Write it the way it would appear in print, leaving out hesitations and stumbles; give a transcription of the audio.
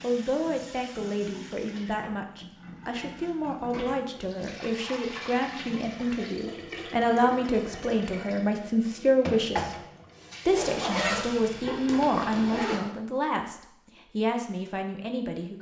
Although I thank the lady for even that much, I should feel more obliged to her if she would grant me an interview and allow me to explain to her my sincere wishes. This station master was even more unemotional than the last. He asked me if I knew anybody who